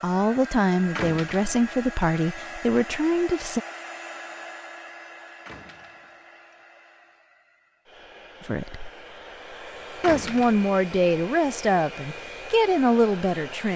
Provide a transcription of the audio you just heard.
All the time that they were dressing for the party, they were trying to decide for it. Just one more day to rest up and get in a little better trim.